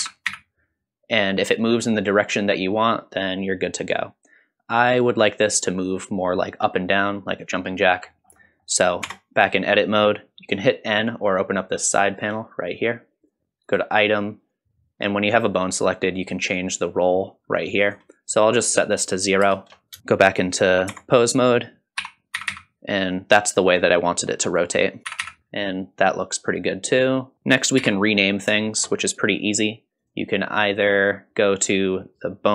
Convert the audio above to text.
And if it moves in the direction that you want, then you're good to go. I would like this to move more like up and down, like a jumping jack. So back in edit mode, you can hit N or open up this side panel right here. Go to item, and when you have a bone selected, you can change the roll right here. So I'll just set this to 0, go back into pose mode, and that's the way that I wanted it to rotate. And that looks pretty good too. Next, we can rename things, which is pretty easy. You can either go to the bone